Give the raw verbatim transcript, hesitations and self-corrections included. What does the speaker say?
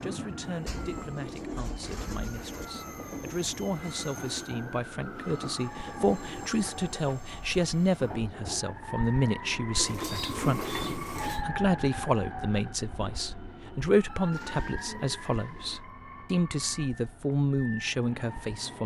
Just returned a diplomatic answer to my mistress, and to restore her self-esteem by frank courtesy, for, truth to tell, she has never been herself from the minute she received that affront. I gladly followed the maid's advice, and wrote upon the tablets as follows. I seemed to see the full moon showing her face from